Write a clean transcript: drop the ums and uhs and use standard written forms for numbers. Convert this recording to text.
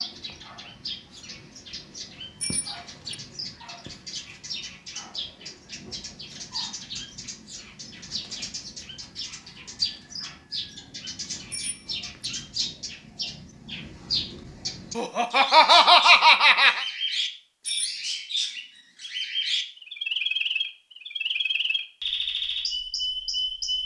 (no speech)